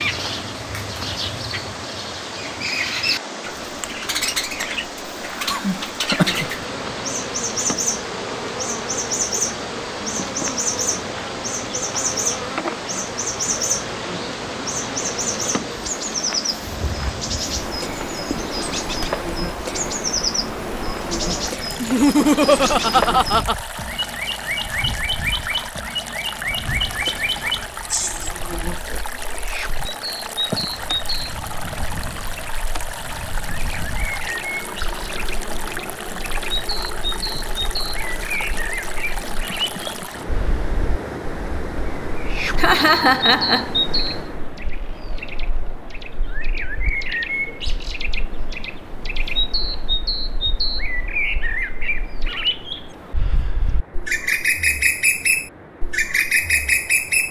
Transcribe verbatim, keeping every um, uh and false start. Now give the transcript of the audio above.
(no speech)